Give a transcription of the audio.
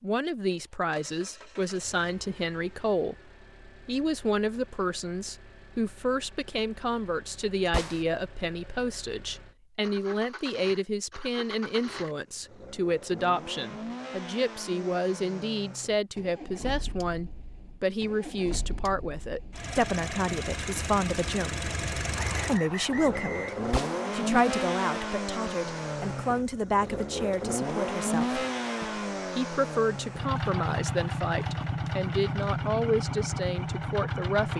One of these prizes was assigned to Henry Cole. He was one of the persons who first became converts to the idea of penny postage, and he lent the aid of his pen and influence to its adoption. A gypsy was indeed said to have possessed one, but he refused to part with it. Stepan Arkadyevitch was fond of a joke. Or maybe she will code. She tried to go out, but tottered and clung to the back of a chair to support herself. He preferred to compromise than fight, and did not always disdain to court the ruffian